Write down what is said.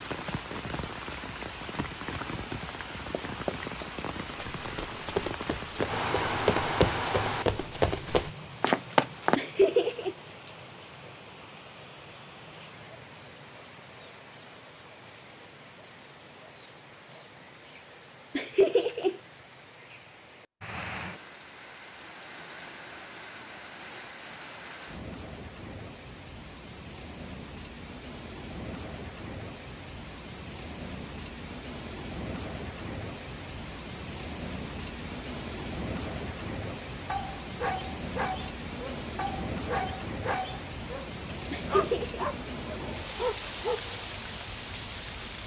(no speech)